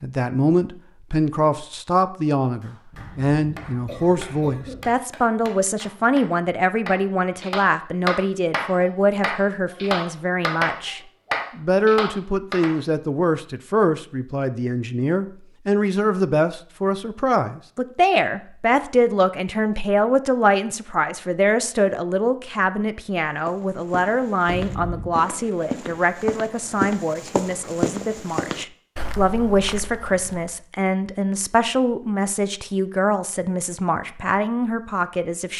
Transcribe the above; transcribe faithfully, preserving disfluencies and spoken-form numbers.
At that moment, Pencroft stopped the onager, and in a hoarse voice, Beth's bundle was such a funny one that everybody wanted to laugh, but nobody did, for it would have hurt her feelings very much. Better to put things at the worst at first, replied the engineer, and reserve the best for a surprise. Look there! Beth did look and turned pale with delight and surprise, for there stood a little cabinet piano with a letter lying on the glossy lid, directed like a signboard to Miss Elizabeth March. Loving wishes for Christmas, and an especial message to you girls, said Missus March, patting her pocket as if she